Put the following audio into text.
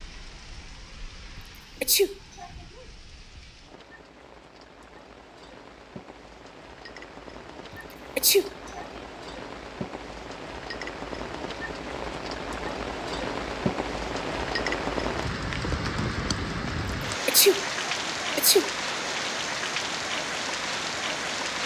Achoo! Achoo! Achoo! Achoo!